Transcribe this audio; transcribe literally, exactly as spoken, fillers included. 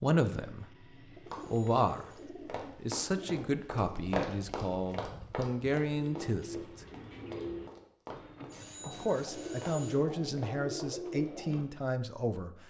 One of them, Ovar, is such a good copy it is called Hungarian Tilsit. Of course, I found George's and Harris's eighteen times over,